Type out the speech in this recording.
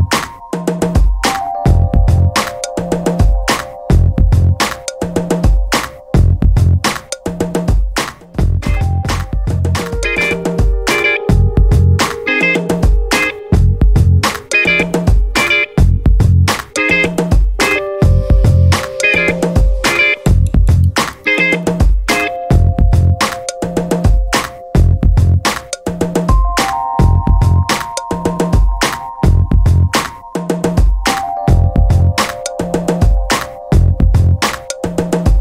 (no speech)